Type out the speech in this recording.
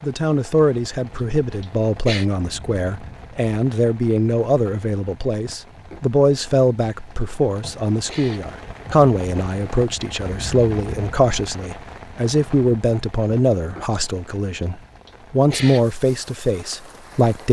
The town authorities had prohibited ball playing on the square, and, there being no other available place, the boys fell back perforce on the schoolyard. Conway and I approached each other slowly and cautiously, as if we were bent upon another hostile collision. Once more face to face, like